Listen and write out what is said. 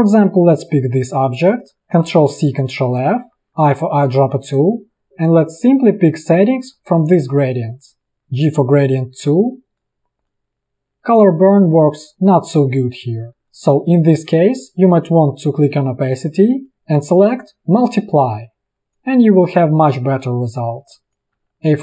For example, let's pick this object, Ctrl-C, Ctrl-F, I for eyedropper tool, and let's simply pick settings from these gradients. G for gradient 2. Color burn works not so good here. So in this case, you might want to click on opacity and select multiply, and you will have much better results.